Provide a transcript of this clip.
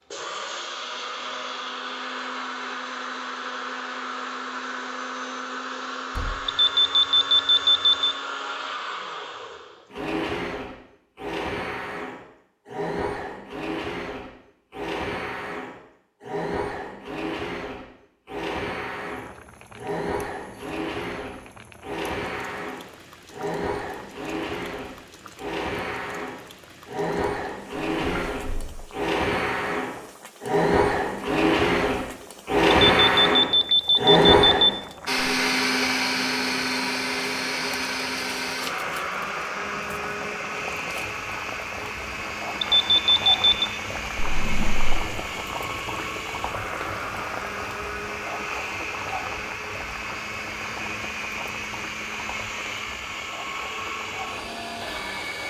(no speech)